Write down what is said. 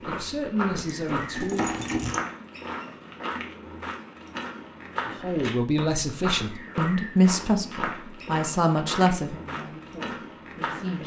It's certainly necessary tool. The whole will be less efficient. And Miss Trustful. I saw much less of him than before. He seemed